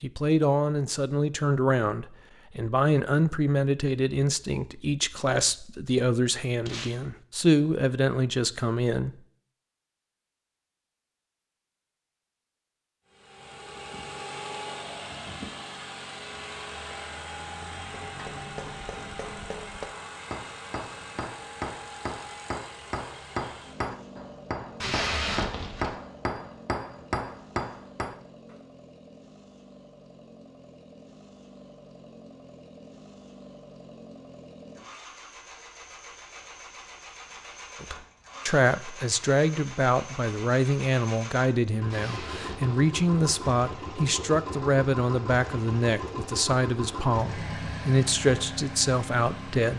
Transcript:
He played on and suddenly turned around, and by an unpremeditated instinct, each clasped the other's hand again. Sue evidently just come in. Trap, as dragged about by the writhing animal, guided him now, and reaching the spot, he struck the rabbit on the back of the neck with the side of his palm, and it stretched itself out dead.